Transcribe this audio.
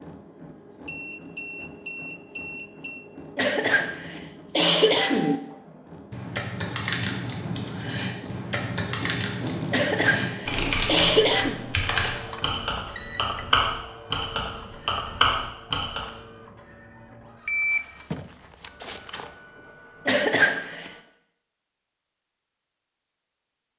(no speech)